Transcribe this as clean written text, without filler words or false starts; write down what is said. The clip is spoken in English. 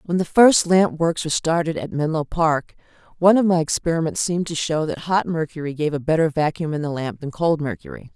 When the first lamp works were started at Menlo Park, one of my experiments seemed to show that hot mercury gave a better vacuum in the lamp than cold mercury.